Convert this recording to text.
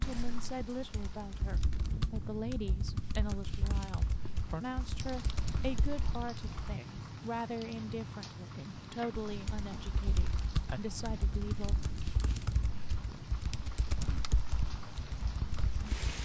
gentlemen said little about her, but the ladies, in a little while, pronounced her a good-hearted thing, rather indifferent looking, totally uneducated, and decidedly vulgar.